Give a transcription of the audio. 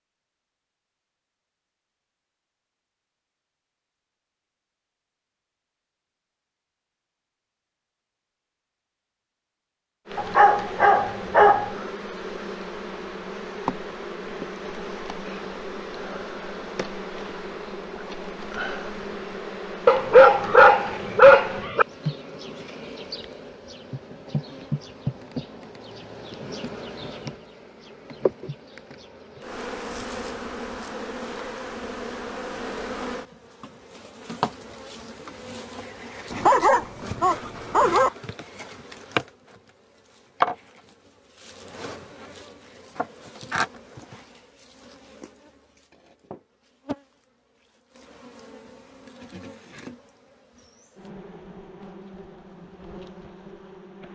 (no speech)